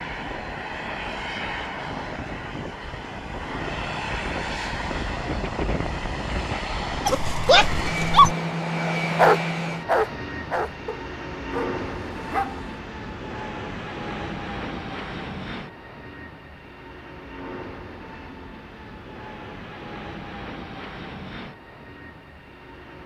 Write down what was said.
(no speech)